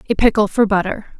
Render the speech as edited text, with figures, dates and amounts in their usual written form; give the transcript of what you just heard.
A pickle for butter.